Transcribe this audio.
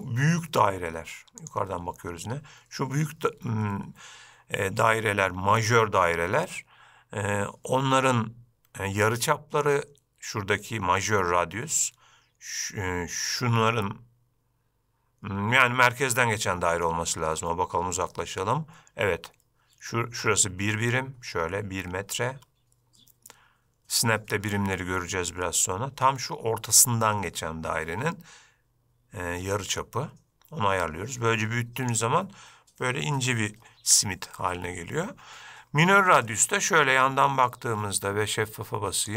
büyük daireler. Yukarıdan bakıyoruz ne? Şu büyük daireler, majör daireler, onların yarıçapları, şuradaki majör radyüs, şunların yani merkezden geçen daire olması lazım. O bakalım, uzaklaşalım. Evet. Şurası 1 birim. Şöyle 1 metre. Snap'te birimleri göreceğiz biraz sonra. Tam şu ortasından geçen dairenin yarıçapı. Onu ayarlıyoruz. Böylece büyüttüğümüz zaman böyle ince bir simit haline geliyor. Minör radyüste şöyle yandan baktığımızda ve şeffafa basayım.